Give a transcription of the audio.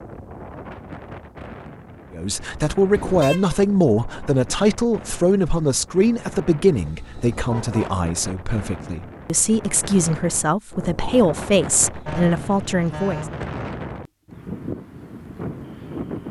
That will require nothing more than a title thrown upon the screen at the beginning. They come to the eye so perfectly. Lucy excusing herself with a pale face and in a faltering voice.